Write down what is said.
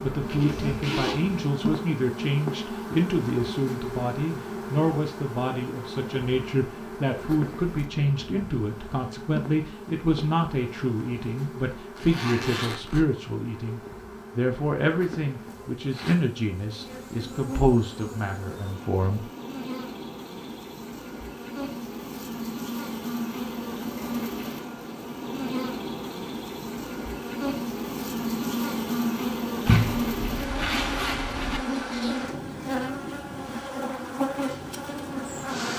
But the food taken by angels was neither changed into the assumed body, nor was the body of such a nature that food could be changed into it. Consequently, it was not a true eating, but figurative or spiritual eating. Therefore, everything which is in a genus is composed of matter and form.